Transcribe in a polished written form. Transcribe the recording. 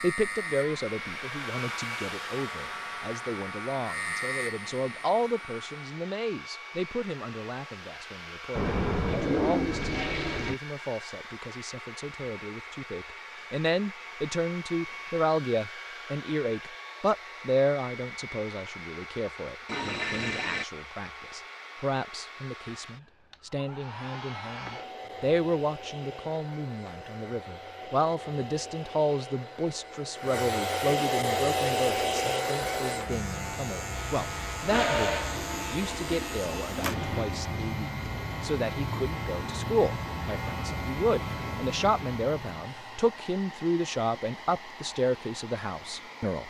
They picked up various other people who wanted to get it over as they went along until they had absorbed all the persons in the maze. They put him under laughing gas when he reported, gave him all his teeth, and gave him a false set because he suffered so terribly with toothache. And then it turned to neuralgia and earache. But there, I don't suppose I should really care for it when it came to actual practice. Perhaps in the casement, standing hand in hand, they were watching the calm moonlight on the river, while from the distant halls the boisterous revelry floated in broken bursts of faint din and tumult. Well, that boy used to get ill about twice a week, so that he couldn't go to school. My friend said he would, and the shopman thereupon took him through the shop and up the staircase of the house.